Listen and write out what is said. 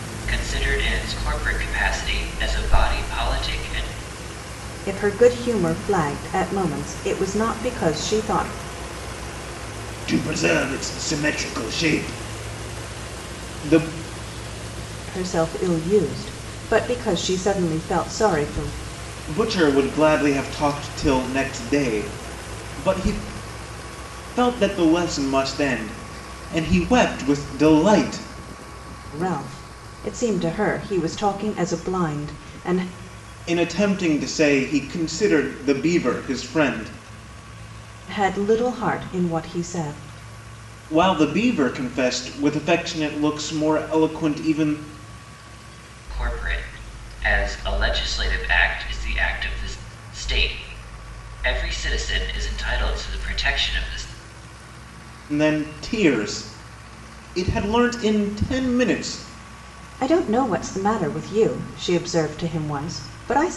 considered in its corporate capacity as a body politic and... If her good humor flagged at moments, it was not because she thought to preserve its symmetrical shape herself ill-used, but because she suddenly felt sorry for... Butcher would gladly have talked till next day, but he felt that the lesson must end, and he wept with delight. Ralph. It seemed to her he was talking as a blind, and... In attempting to say he considered the beaver his friend, had little heart in what he said. While the beaver confessed with affectionate looks more eloquent even... Corporate, as a legislative act is the act of the state. Every citizen is entitled to the protection of this. And then tears. It had learnt in 10 minutes. I don't know what's the matter with you, she observed to him once, but I